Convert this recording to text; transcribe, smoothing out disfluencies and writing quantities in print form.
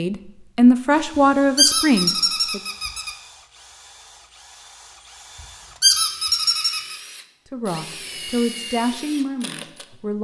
in the fresh water of a spring. To rock till its dashing murmurs